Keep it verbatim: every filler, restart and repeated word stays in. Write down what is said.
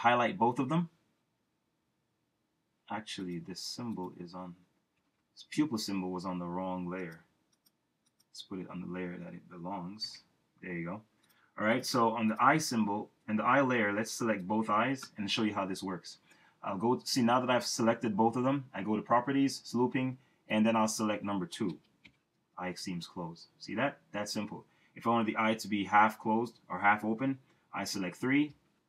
highlight both of them. Actually, this symbol is on, this pupil symbol was on the wrong layer. Let's put it on the layer that it belongs. There you go. All right, so on the eye symbol and the eye layer, let's select both eyes and show you how this works. I'll go, see now that I've selected both of them, I go to Properties, Looping, and then I'll select number two. Eye seems closed. See that? That's simple. If I wanted the eye to be half closed or half open, I select three,